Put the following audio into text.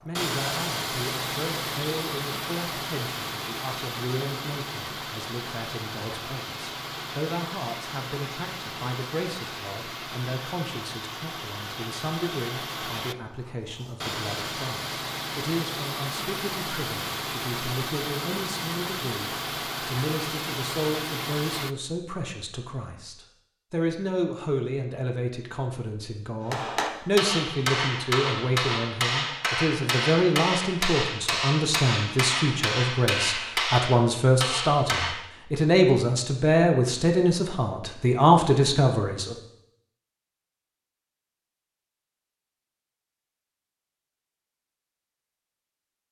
Many varieties express pale in the full application of the utter brilliant nature as looked at in God's presence, though their hearts have been attracted by the grace of God and their consciences characterized in some degree by the application of the blood of Christ. It is an unspeakable privilege to be permitted in any small degree to minister to the souls of those who are so precious to Christ. There is no holy and elevated confidence in God, no simply looking to and waiting on Him. It is of the very last importance to understand this feature of grace at one's first starting. It enables us to bear with steadiness of heart the after discoveries